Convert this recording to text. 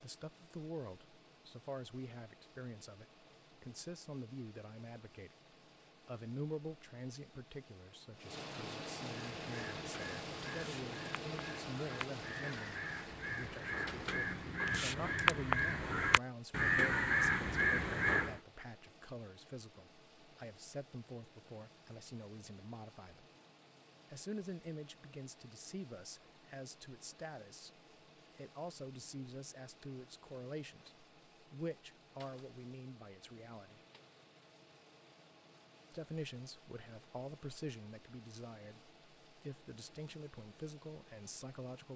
The stuff of the world, so far as we have experience of it, consists on the view that I am advocating, of innumerable transient particulars, such as food, scene, hearing, etc., together with changes more or less genuine, of which I shall speak further. I shall not trouble you now with grounds for building this against proclaiming that the patch of color is physical. I have set them forth before, and I see no reason to modify them. As soon as an image begins to deceive us as to its status, it also deceives us as to its correlations, which are what we mean by its reality. Definitions would have all the precision that could be desired if the distinction between physical and psychological